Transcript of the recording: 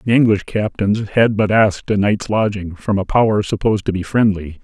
The English captains had but asked a night's lodging from a power supposed to be friendly,